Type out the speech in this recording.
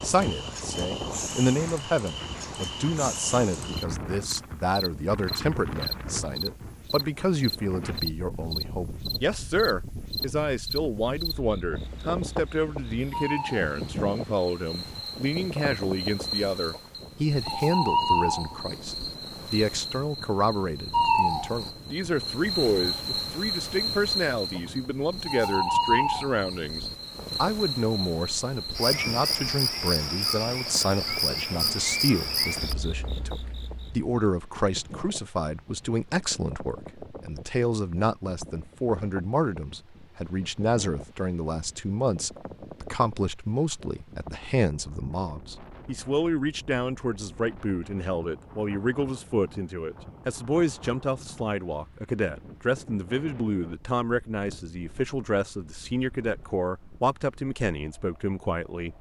Sign it, I say, in the name of heaven, but do not sign it because this, that, or the other temperate man has signed it, but because you feel it to be your only hope. Yes, sir. His eyes still wide with wonder, Tom stepped over to the indicated chair and Strong followed him, leaning casually against the other. He had handled the risen Christ. The external corroborated the internal. These are 3 boys with 3 distinct personalities who've been lumped together in strange surroundings. I would no more sign a pledge not to drink brandy than I would sign a pledge not to steal, was the position he took. The Order of Christ Crucified was doing excellent work, and the tales of not less than 400 martyrdoms had reached Nazareth during the last 2 months, accomplished mostly at the hands of the mobs. He slowly reached down towards his right boot and held it, while he wriggled his foot into it. As the boys jumped off the slidewalk, a cadet, dressed in the vivid blue that Tom recognized as the official dress of the Senior Cadet Corps, walked up to McKenny and spoke to him quietly.